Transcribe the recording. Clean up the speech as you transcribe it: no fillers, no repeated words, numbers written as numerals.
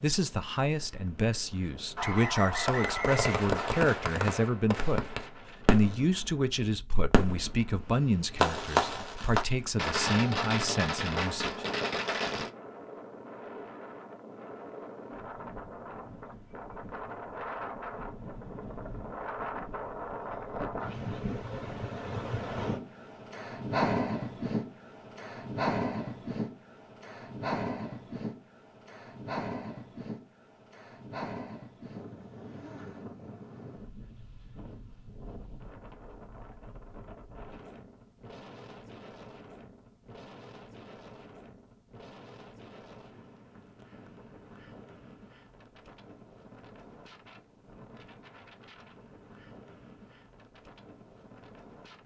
This is the highest and best use to which our so expressive word character has ever been put, and the use to which it is put when we speak of Bunyan's characters partakes of the same high sense and usage.